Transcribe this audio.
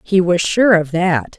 He was sure of that.